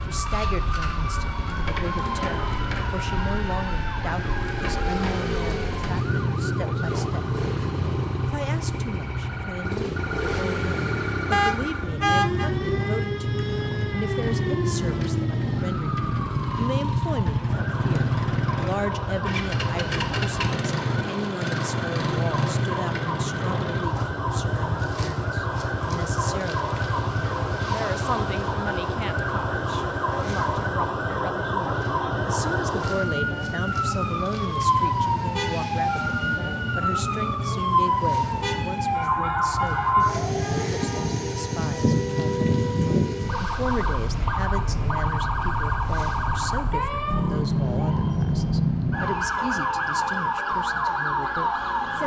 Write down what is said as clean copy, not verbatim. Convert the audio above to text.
She staggered for an instant under the weight of terror, for she no longer doubted that this unknown man would track her step by step. "If I ask too much, if I annoy you, I will go away. But believe me, I am heartily devoted to you, and if there is any service that I can render you, you may employ me without fear." A large ebony and ivory crucifix, hanging on the discoloured wall, stood out in strong relief from the surrounding appearance, and necessarily attracted her. "There are some things that money can't accomplish," remarked Geronimo, rather gloomily. As soon as the poor lady found herself alone in the street, she began to walk rapidly, but her strength soon gave way, and she once more heard the snow creaking under the footsteps of the spies who trod the pavement. In former days the habits and manners of people of quality were so different from those of all other classes, that it was easy to distinguish persons of noble birth.